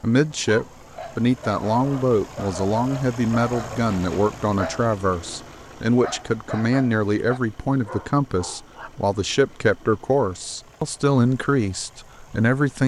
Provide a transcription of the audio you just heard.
Amidship, beneath that long boat, was a long heavy metalled gun that worked on a traverse, and which could command nearly every point of the compass, while the ship kept her course. Still increased, and everything